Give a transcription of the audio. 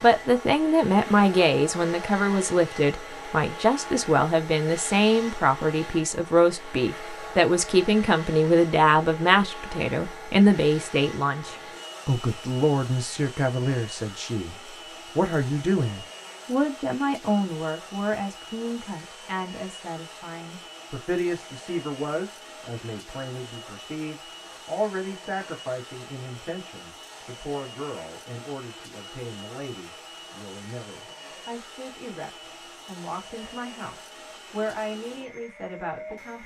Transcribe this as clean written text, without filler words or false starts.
But the thing that met my gaze when the cover was lifted might just as well have been the same property piece of roast beef that was keeping company with a dab of mashed potato in the Bay State lunch. "Oh, good Lord, Monsieur Cavalier," said she. "What are you doing?" "Would that my own work were as clean-cut and as satisfying." Perfidious deceiver was, as may plainly be perceived, already sacrificing in intention the poor girl in order to obtain the lady, willy-nilly. I stood erect and walked into my house, where I immediately set about the